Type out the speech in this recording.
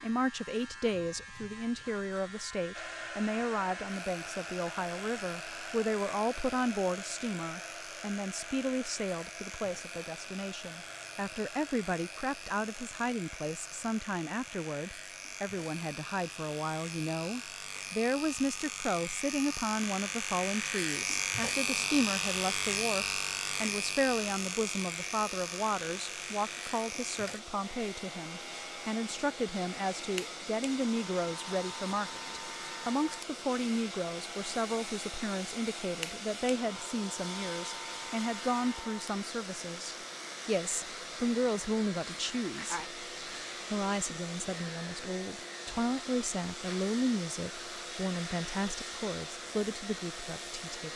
a march of 8 days through the interior of the state, and they arrived on the banks of the Ohio River, where they were all put on board a steamer, and then speedily sailed for the place of their destination. After everybody crept out of his hiding place some time afterward, everyone had to hide for a while, you know, there was Mr. Crow sitting upon one of the fallen trees, after the steamer had left the wharf, and was fairly on the bosom of the Father of Waters. Walker called his servant Pompey to him, and instructed him as to getting the Negroes ready for market. Amongst the 40 Negroes were several whose appearance indicated that they had seen some years, and had gone through some services. Yes, from girls who only got to choose. Her eyes had grown suddenly almost old. Twilight where he sat, a lonely music, born in fantastic chords, floated to the group about the tea table.